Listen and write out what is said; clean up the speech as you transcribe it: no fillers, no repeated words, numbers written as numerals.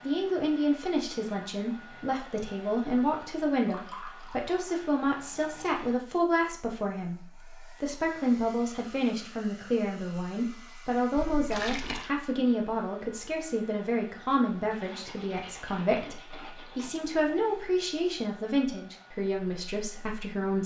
The Anglo-Indian finished his luncheon, left the table, and walked to the window, but Joseph Wilmot still sat with a full glass before him. The sparkling bubbles had vanished from the clear amber wine, but although Moselle, half a guinea a bottle, could scarcely have been a very common beverage to the ex-convict, he seemed to have no appreciation of the vintage, her young mistress, after her own